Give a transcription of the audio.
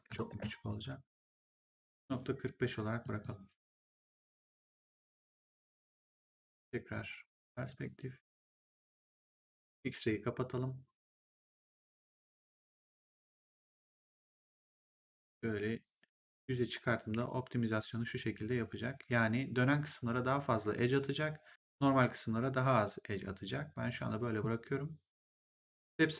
Çok mu küçük olacak? 0.45 olarak bırakalım. Tekrar perspektif. X-ray'i kapatalım. Böyle yüze çıkarttığımda optimizasyonu şu şekilde yapacak. Yani dönen kısımlara daha fazla edge atacak. Normal kısımlara daha az edge atacak. Ben şu anda böyle bırakıyorum. Step